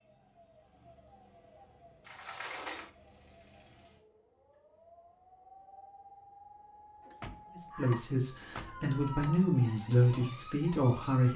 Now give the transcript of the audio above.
Places and would by no means lower his speed or hurry